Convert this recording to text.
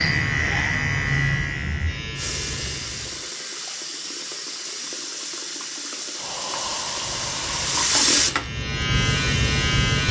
(no speech)